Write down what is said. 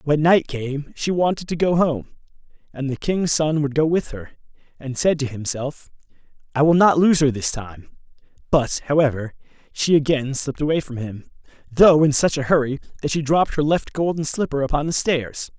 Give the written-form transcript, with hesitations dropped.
When night came, she wanted to go home, and the king's son would go with her, and said to himself, "I will not lose her this time." But, however, she again slipped away from him, though in such a hurry that she dropped her left golden slipper upon the stairs.